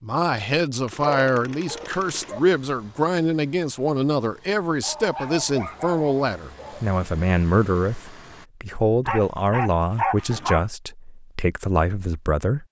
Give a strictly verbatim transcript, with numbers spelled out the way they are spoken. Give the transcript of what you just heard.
My head's afire, and these cursed ribs are grinding against one another every step of this infernal ladder. Now if a man murdereth, behold, will our law, which is just, take the life of his brother?